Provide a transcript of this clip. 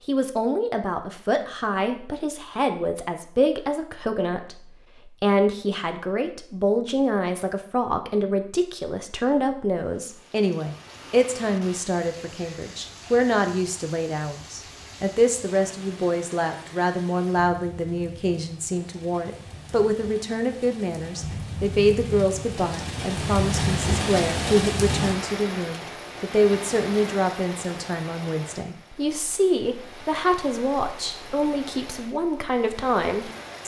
He was only about a foot high, but his head was as big as a coconut. And he had great bulging eyes like a frog and a ridiculous turned-up nose. Anyway, it's time we started for Cambridge. We're not used to late hours. At this, the rest of the boys laughed rather more loudly than the occasion seemed to warrant. But with a return of good manners, they bade the girls goodbye and promised Mrs. Blair, who had returned to the room, that they would certainly drop in sometime on Wednesday. You see, the Hatter's watch only keeps one kind of time.